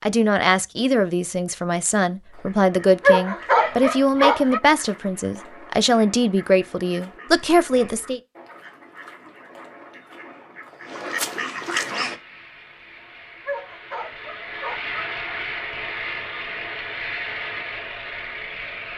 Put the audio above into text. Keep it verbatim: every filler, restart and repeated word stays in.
"I do not ask either of these things for my son," replied the good king, "but if you will make him the best of princes, I shall indeed be grateful to you." Look carefully at the state.